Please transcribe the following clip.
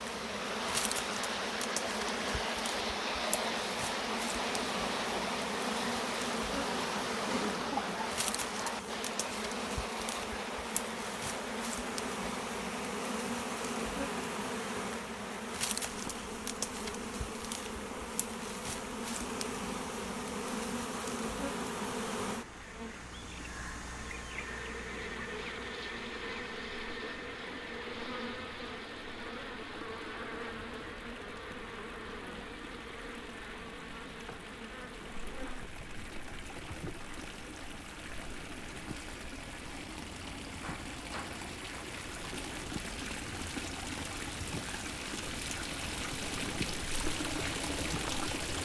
(no speech)